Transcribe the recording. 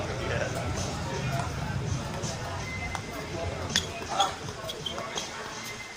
(no speech)